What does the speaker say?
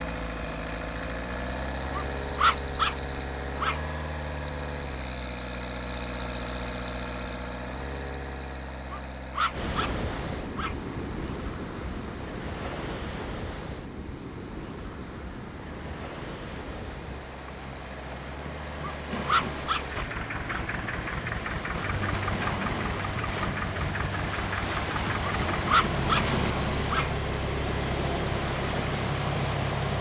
(no speech)